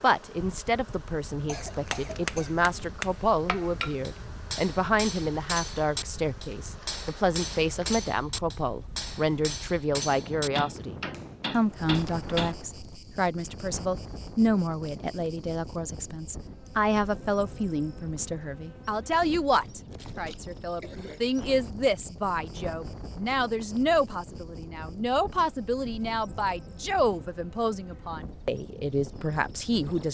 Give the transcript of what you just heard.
But instead of the person he expected, it was Master Cropole who appeared, and behind him in the half-dark staircase, the pleasant face of Madame Cropole, rendered trivial by curiosity. Come, Dr. X, cried Mr. Percival. No more wit at Lady Delacour's expense. I have a fellow feeling for Mr. Hervey. I'll tell you what, cried Sir Philip. The thing is this, by Jove. Now there's no possibility now, by Jove, of imposing upon. It is perhaps he who does